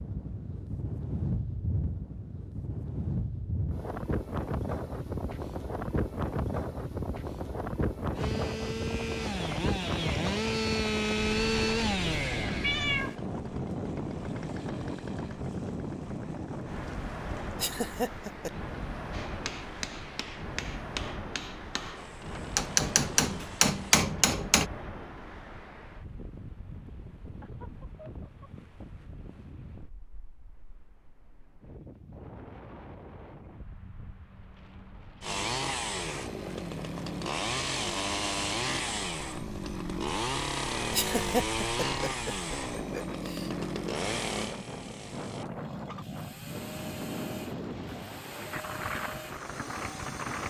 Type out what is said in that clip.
(no speech)